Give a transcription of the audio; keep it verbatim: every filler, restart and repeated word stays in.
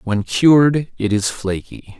When cured, it is flaky.